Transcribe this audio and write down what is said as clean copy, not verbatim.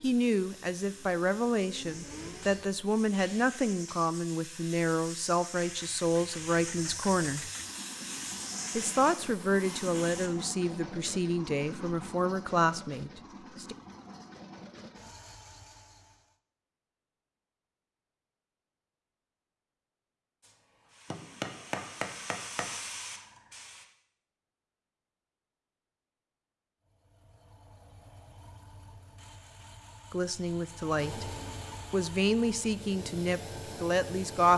He knew, as if by revelation, that this woman had nothing in common with the narrow, self-righteous souls of Reichmann's Corner. His thoughts reverted to a letter received the preceding day from a former classmate. Glistening with delight, was vainly seeking to nip Golightly's gospel